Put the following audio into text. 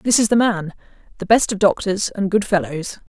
This is the man, the best of doctors and good fellows.